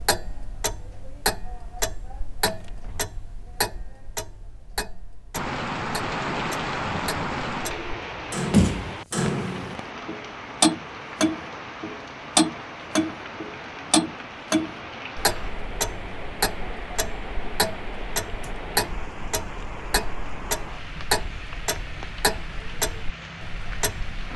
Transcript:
(no speech)